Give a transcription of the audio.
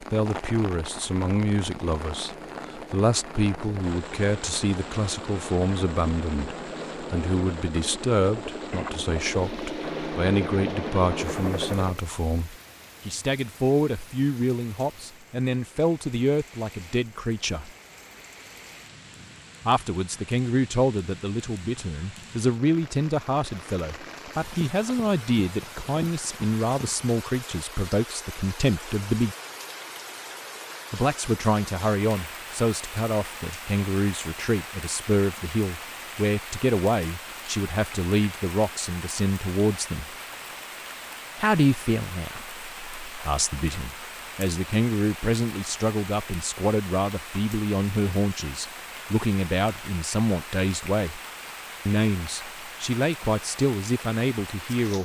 They are the purists among music lovers, the last people who would care to see the classical forms abandoned, and who would be disturbed, not to say shocked, by any great departure from the sonata form. He staggered forward a few reeling hops, and then fell to the earth like a dead creature. Afterwards, the kangaroo told her that the little bittern is a really tender-hearted fellow, but he has an idea that kindness in rather small creatures provokes the contempt of the big. The blacks were trying to hurry on, so as to cut off the kangaroo's retreat at a spur of the hill, where, to get away, she would have to leave the rocks and descend towards them. "How do you feel now?" asked the bittern, as the kangaroo presently struggled up and squatted rather feebly on her haunches, looking about in a somewhat dazed way. Names. She lay quite still, as if unable to hear or